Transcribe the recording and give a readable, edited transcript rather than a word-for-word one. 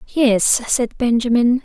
"Yes," said Benjamin.